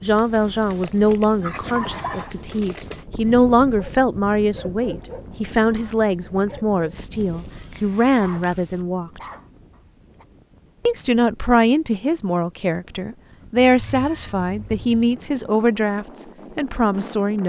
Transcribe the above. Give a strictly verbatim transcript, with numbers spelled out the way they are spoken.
Jean Valjean was no longer conscious of fatigue. He no longer felt Marius' weight. He found his legs once more of steel. He ran rather than walked. Things do not pry into his moral character. They are satisfied that he meets his overdrafts and promissory notes.